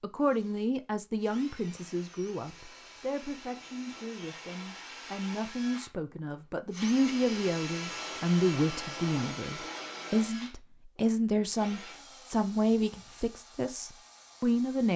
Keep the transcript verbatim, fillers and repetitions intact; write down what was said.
Accordingly, as the young princesses grew up, their perfections grew with them, and nothing was spoken of but the beauty of the elder and the wit of the younger. "Isn't isn't there some some way we can fix this?" Queen of the